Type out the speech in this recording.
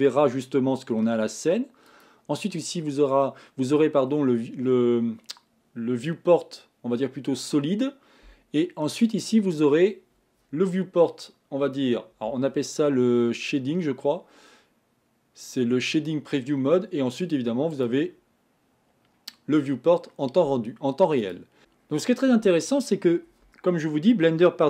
verra justement ce que l'on a à la scène. Ensuite, ici, vous aurez le viewport, on va dire plutôt solide. Et ensuite, ici, vous aurez le viewport, on va dire, alors on appelle ça le shading, je crois. C'est le shading preview mode. Et ensuite, évidemment, vous avez le viewport en temps réel. Donc, ce qui est très intéressant, c'est que, comme je vous dis, Blender par